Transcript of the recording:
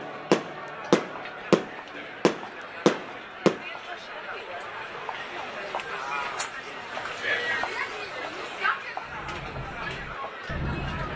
(no speech)